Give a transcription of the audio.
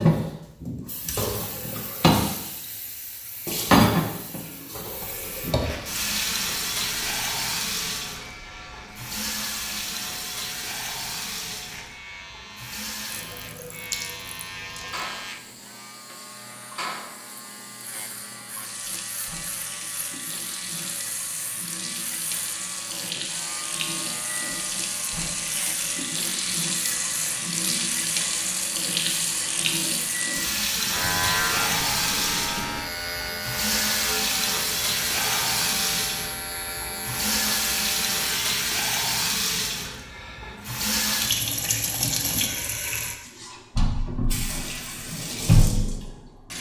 (no speech)